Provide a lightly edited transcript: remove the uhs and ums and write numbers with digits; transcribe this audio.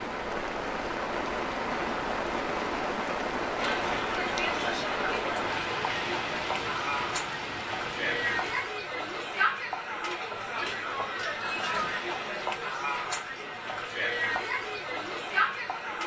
(no speech)